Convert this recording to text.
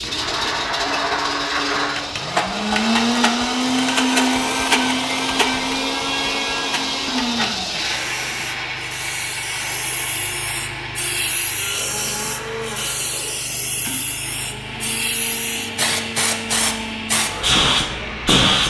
(no speech)